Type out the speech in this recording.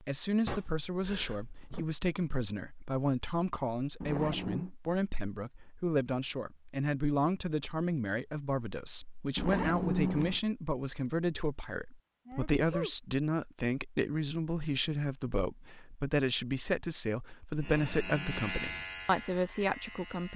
As soon as the purser was ashore, he was taken prisoner by one Tom Collins, a Welshman born in Pembroke, who lived on shore, and had belonged to the charming Mary of Barbados, which went out with a commission, but was converted to a pirate. But the others did not think it reasonable he should have the boat, but that it should be set to sail for the benefit of the company. Of a theatrical company.